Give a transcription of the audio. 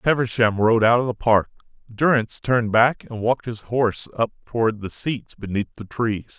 Feversham rode out of the park. Durrance turned back and walked his horse up toward the seats beneath the trees.